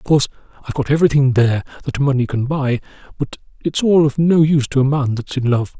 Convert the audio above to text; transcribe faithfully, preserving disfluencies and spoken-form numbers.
Of course, I've got everything there that money can buy, but it's all of no use to a man that's in love.